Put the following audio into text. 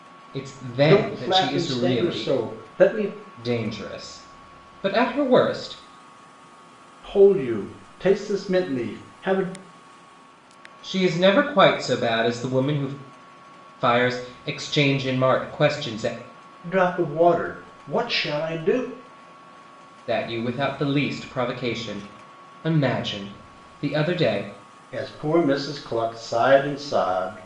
It's then that she is really dangerous. But at her worst... Hold you. Taste this mint leaf. Have a... She is never quite so bad as the woman who fires exchange in marked questions at... Drop of water. What shall I do? At you without the least provocation. Imagine, the other day... As poor Mrs. Cluck sighed and sobbed,